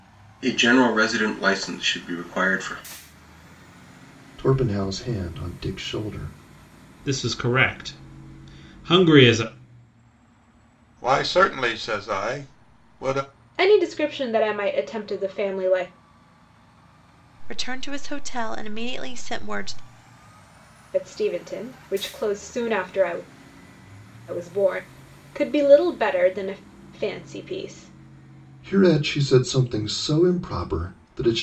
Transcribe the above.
A general resident license should be required for... Torpenhow's hand on Dick's shoulder. This is correct. Hungary is a... Why, certainly, says I. What a... Any description that I might attempt of the family life. Returned to his hotel and immediately sent word to... at Steventon, which closed soon after I was born, could be little better than a fancy piece. Hereat she said something so improper that it